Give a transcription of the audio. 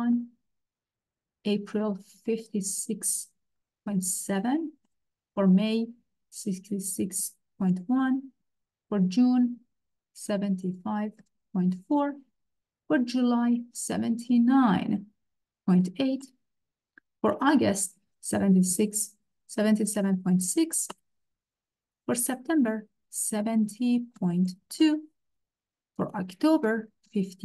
April 56.7, for May 66.1, for June 75.4, for July 79.8, for August 77.6, for September 70.2, for October 50.